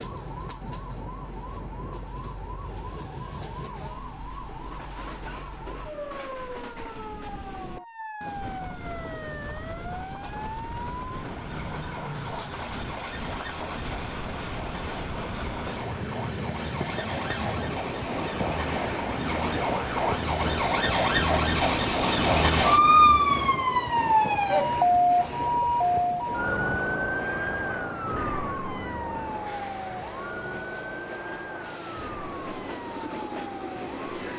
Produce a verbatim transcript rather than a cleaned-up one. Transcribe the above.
(no speech)